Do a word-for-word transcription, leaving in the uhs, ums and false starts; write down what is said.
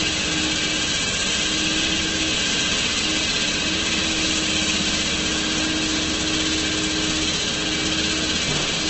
(no speech)